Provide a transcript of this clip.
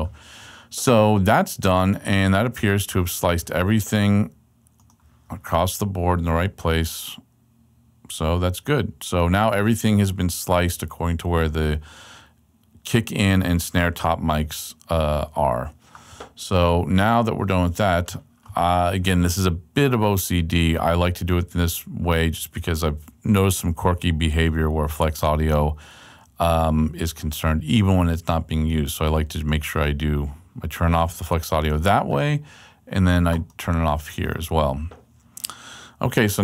So that's done, and that appears to have sliced everything across the board in the right place. So that's good. So now everything has been sliced according to where the kick-in and snare top mics are. So now that we're done with that, again, this is a bit of OCD. I like to do it this way just because I've noticed some quirky behavior where Flex Audio is concerned, even when it's not being used. So I like to make sure I turn off the Flex Audio that way, and then I turn it off here as well. Okay, so